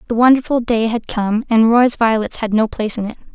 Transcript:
The wonderful day had come, and Roy's violets had no place in it.